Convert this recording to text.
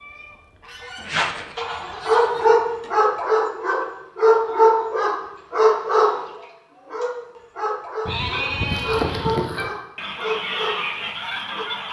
(no speech)